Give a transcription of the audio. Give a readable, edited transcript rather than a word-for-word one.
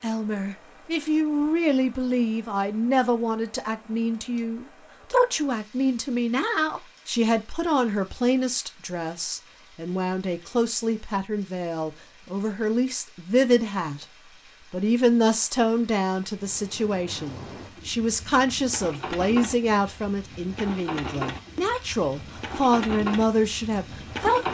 Elmer, if you really believe I never wanted to act mean to you, don't you act mean to me now." She had put on her plainest dress and wound a closely patterned veil over her least vivid hat, but even thus toned down to the situation, she was conscious of blazing out from it inconveniently. "Natural father and mother should have felt